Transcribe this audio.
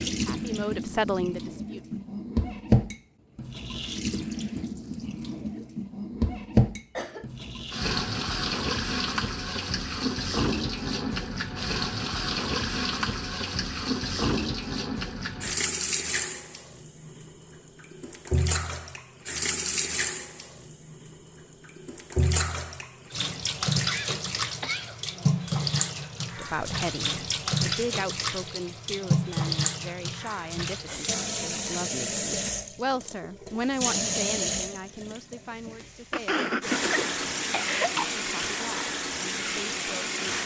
Happy mode of settling the dispute. About Hetty. The big, outspoken, fearless man is very shy and difficult. Lovely. Well, sir, when I want to say anything, I can mostly find words to say it.